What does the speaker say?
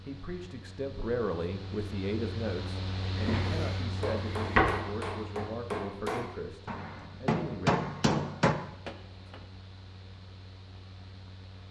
He preached extemporarily with the aid of notes, and it cannot be said that his discourse was remarkable for interest. At any rate,